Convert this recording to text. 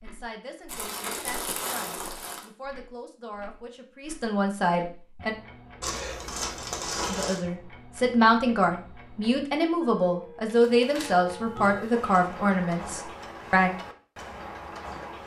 Inside this enclosure stands the front, before the closed door of which a priest on one side and the other sit mounting guard, mute and immovable, as though they themselves were part of the carved ornaments. Frank.